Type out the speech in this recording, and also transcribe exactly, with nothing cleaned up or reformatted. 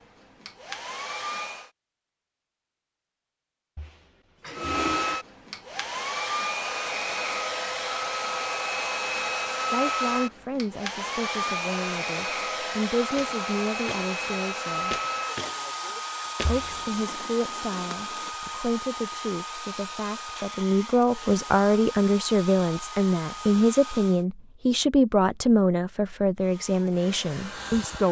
Lifelong friends are suspicious of one another, and business is nearly at a standstill. Oakes, in his fluent style, acquainted the chief with the fact that the Negro was already under surveillance and that, in his opinion, he should be brought to Mona for further examination.